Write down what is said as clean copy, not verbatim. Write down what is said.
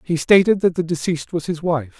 He stated that the deceased was his wife.